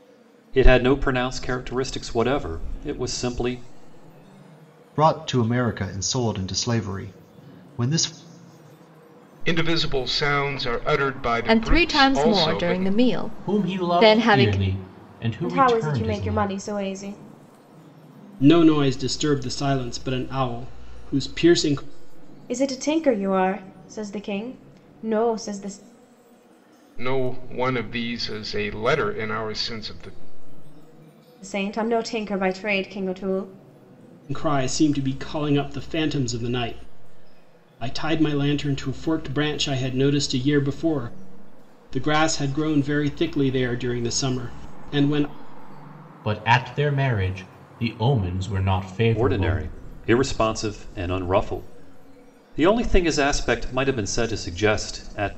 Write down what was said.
It had no pronounced characteristics whatever. It was simply brought to America and sold into slavery. When this indivisible sounds are uttered by the and 3 times more during the meal. Whom you love dearly, and who returned his love. How is it you make your money so easy? No noise disturbed the silence but an owl, whose piercing... Is it a tinker you are? Says the king. No, says the... No one of these is a letter in our sense of the... Saint, I'm no tinker by trade, King O'Toole. Cries seemed to be calling up the phantoms of the night. I tied my lantern to a forked branch I had noticed a year before. The grass had grown very thickly there during the summer, and when... But at their marriage, the omens were not favorable. Ordinary, irresponsive, and unruffled. The only thing his aspect might have been said to suggest, at